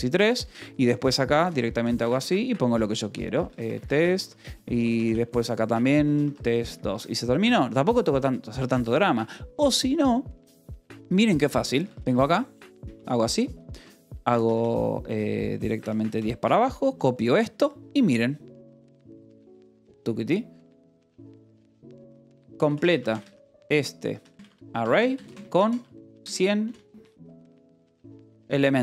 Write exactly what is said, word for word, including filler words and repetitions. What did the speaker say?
tres, y después acá directamente hago así y pongo lo que yo quiero. Eh, test, y después acá también test dos. Y se terminó. Tampoco tengo que hacer tanto drama. O si no, miren qué fácil. Vengo acá, hago así, hago eh, directamente diez para abajo, copio esto y miren. Tuquití. Completa este array con cien elementos.